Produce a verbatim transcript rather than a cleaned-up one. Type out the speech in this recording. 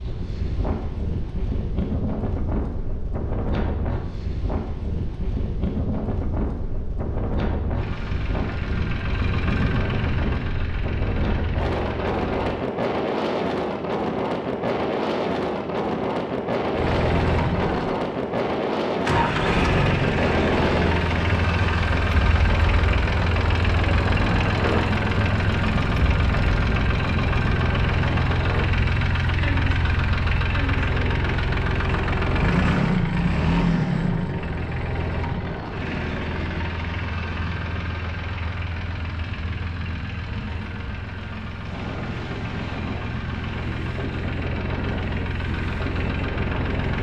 (no speech)